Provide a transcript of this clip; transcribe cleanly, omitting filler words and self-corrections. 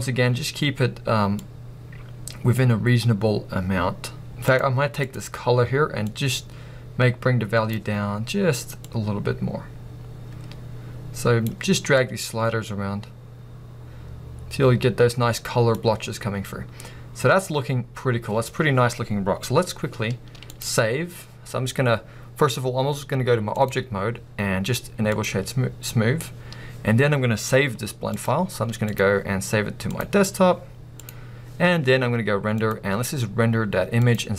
Once again, just keep it within a reasonable amount. In fact, I might take this color here and just bring the value down just a little bit more. So just drag these sliders around till you get those nice color blotches coming through. So that's looking pretty cool. That's pretty nice looking rock. So let's quickly save. So I'm just gonna, first of all, I'm also gonna go to my object mode and just enable shade smooth. And then I'm gonna save this blend file. So I'm just gonna go and save it to my desktop. And then I'm gonna go render, and let's just render that image in